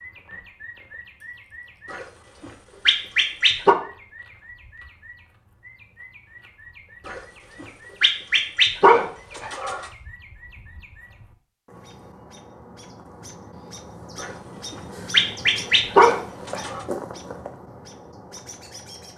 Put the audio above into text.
(no speech)